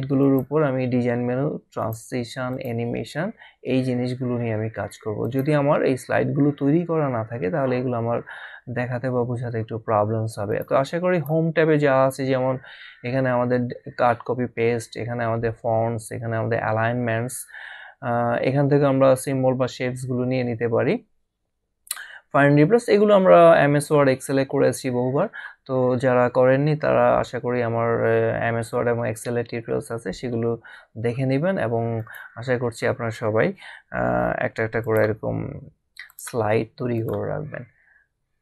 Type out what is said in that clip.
এগুলোর উপর আমি ডিজাইন মেনু, ট্রান্সলেশন, অ্যানিমেশন এই জিনিসগুলো নিয়ে আমি কাজ করব। যদি আমার এই স্লাইডগুলো তৈরি করা না থাকে তাহলে এগুলো আমার দেখাতে বা বোঝাতে একটু প্রবলেমস হবে। তো আশা করি হোম ট্যাবে যা আছে, যেমন এখানে আমাদের কাট, কপি, পেস্ট, এখানে আমাদের ফন্টস, এখানে আমাদের অ্যালাইনমেন্টস, এখান থেকে আমরা সিম্বল বা শেপসগুলো নিয়ে নিতে পারি। ফাইন্ড রিপ্লেস এগুলো আমরা এমএস ওয়ার্ড, এক্সেলে করেছি বহুবার। তো যারা করেননি তারা আশা করি আমার এমএস ওয়ার্ড এবং এক্সেলের টিউটোরিয়ালস আছে, সেগুলো দেখে নেবেন এবং আশা করছি আপনারা সবাই একটা একটা করে এরকম স্লাইড তৈরি করে রাখবেন।